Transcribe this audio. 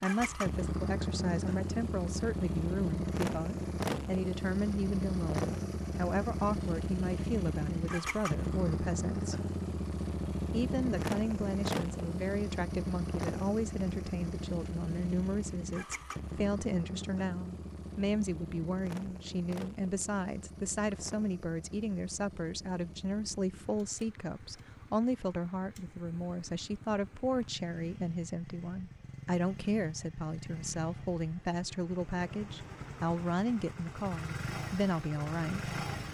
I must have physical exercise or my temper will certainly be ruined, he thought, and he determined he would go home, however awkward he might feel about it with his brother or the peasants. Even the cunning blandishments of a very attractive monkey that always had entertained the children on their numerous visits failed to interest her now. Mamsie would be worrying, she knew, and besides, the sight of so many birds eating their suppers out of generously full seed cups only filled her heart with remorse as she thought of poor Cherry and his empty one. "I don't care," said Polly to herself, holding fast her little package. "I'll run and get in the car. Then I'll be all right."